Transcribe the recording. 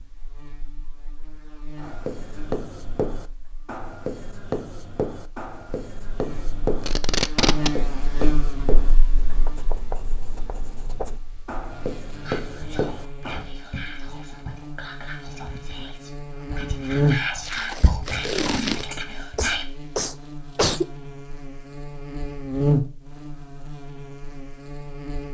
(no speech)